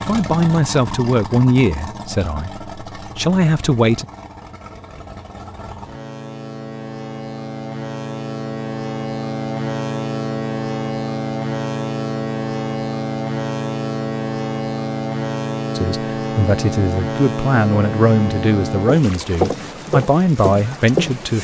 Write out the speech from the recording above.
"If I bind myself to work 1 year," said I, "shall I have to wait?" And that it is a good plan when at Rome to do as the Romans do, I by and by ventured to